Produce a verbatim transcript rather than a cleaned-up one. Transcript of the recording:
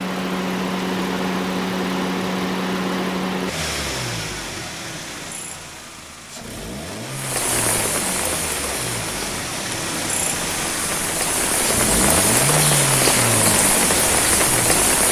(no speech)